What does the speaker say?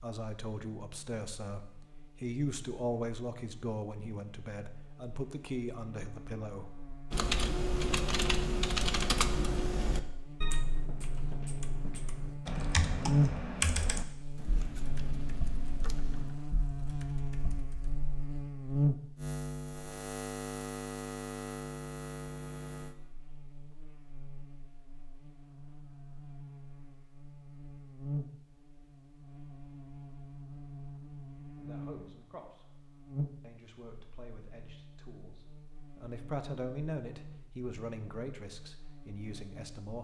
As I told you upstairs, sir, he used to always lock his door when he went to bed and put the key under the pillow. Hoes and crops. Dangerous work to play with edged tools. And if Pratt had only known it, he was running great risks in using Esther Morse